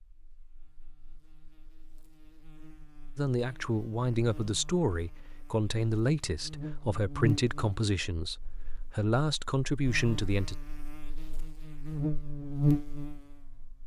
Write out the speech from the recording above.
Than the actual winding up of the story contained the latest of her printed compositions, her last contribution to the entertainment.